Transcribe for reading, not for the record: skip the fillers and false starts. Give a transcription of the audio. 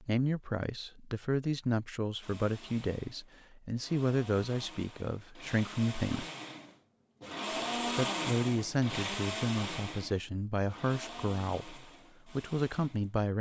Name your price, defer these nuptials for but a few days, and see whether those I speak of shrink from the payment." That lady assented to the general proposition by a harsh growl, which was accompanied by a